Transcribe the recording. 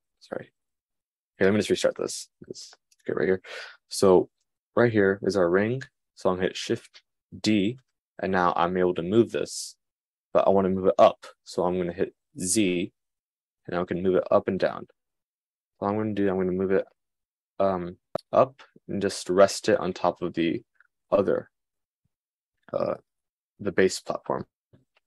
Sorry. Here, let me just restart this. Okay, right here. So right here is our ring. So I'm gonna hit Shift D, and now I'm able to move this, but I want to move it up. So I'm gonna hit Z, and now I can move it up and down. So I'm gonna move it up and just rest it on top of the other the base platform.